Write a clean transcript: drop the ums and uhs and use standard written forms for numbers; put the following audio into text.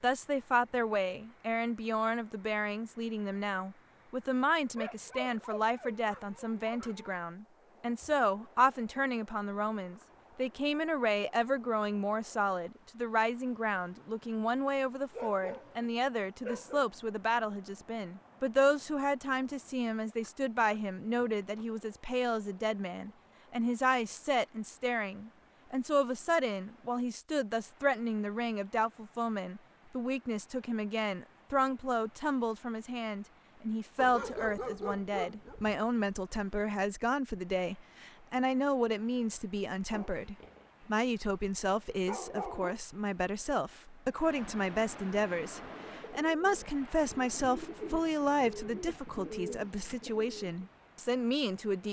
Thus they fought their way, Arinbjorn of the Bearings leading them now, with a mind to make a stand for life or death on some vantage ground. And so, often turning upon the Romans, they came in array ever growing more solid, to the rising ground, looking one way over the ford, and the other to the slopes where the battle had just been. But those who had time to see him as they stood by him noted that he was as pale as a dead man, and his eyes set and staring. And so of a sudden, while he stood thus threatening the ring of doubtful foemen, the weakness took him again, Throngplow tumbled from his hand, and he fell to earth as one dead. My own mental temper has gone for the day, and I know what it means to be untempered. My utopian self is, of course, my better self, according to my best endeavors, and I must confess myself fully alive to the difficulties of the situation. Sent me into a deep